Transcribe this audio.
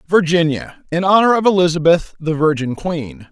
Virginia, in honor of Elizabeth, the Virgin Queen.